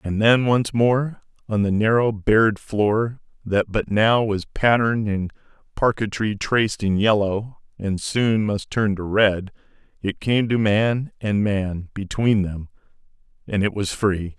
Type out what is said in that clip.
And then once more, on the narrow, bared floor that but now was patterned in parquetry traced in yellow, and soon must turn to red, it came to man and man between them, and it was free.